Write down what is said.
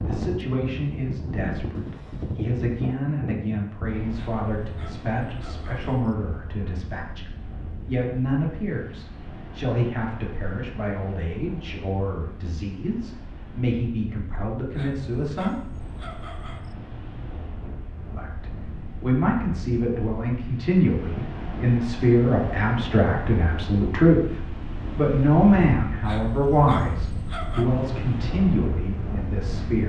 The situation is desperate. He has again and again prayed his father to dispatch a special murderer to dispatch him, yet none appears. Shall he have to perish by old age or disease? May he be compelled to commit suicide? We might conceive it dwelling continually in the sphere of abstract and absolute truth. But no man, however wise, dwells continually in this sphere.